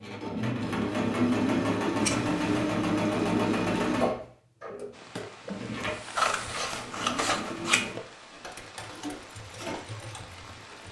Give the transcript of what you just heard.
(no speech)